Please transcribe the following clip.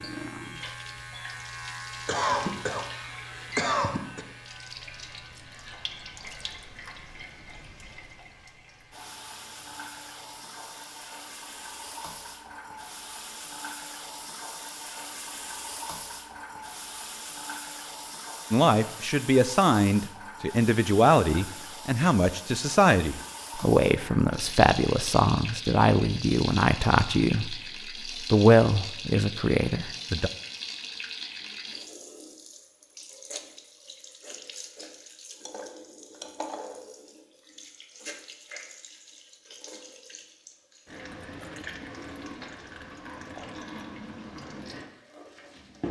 Life should be assigned to individuality and how much to society. Away from those fabulous songs did I lead you when I taught you. The will is a creator.